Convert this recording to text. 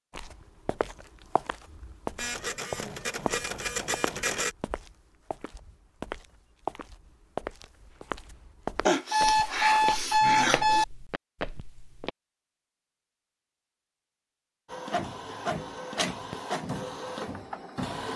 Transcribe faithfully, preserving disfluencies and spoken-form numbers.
(no speech)